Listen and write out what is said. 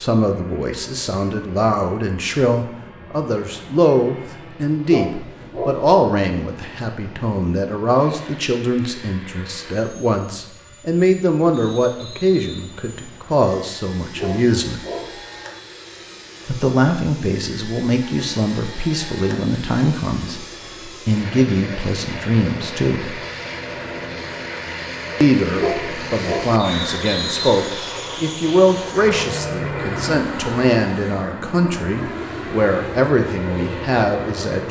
Some of the voices sounded loud and shrill, others low and deep, but all rang with a happy tone that aroused the children's interest at once and made them wonder what occasion could cause so much amusement. But the laughing faces will make you slumber peacefully when the time comes, and give you pleasant dreams, too. Neither of the clowns again spoke. If you will graciously consent to land in our country, where everything we have is at